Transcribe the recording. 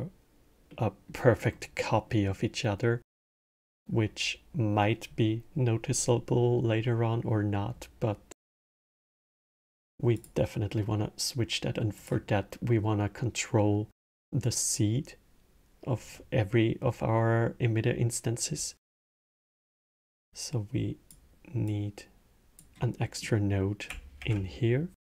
a perfect copy of each other, which might be noticeable later on or not, but we definitely want to switch that, and for that we want to control the seed of every of our emitter instances. So we need an extra node in here